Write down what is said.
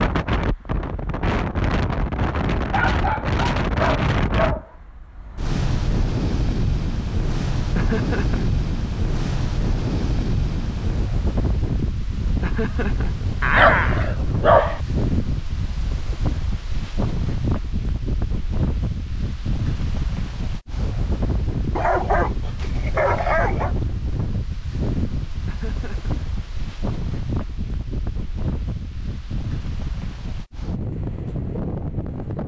(no speech)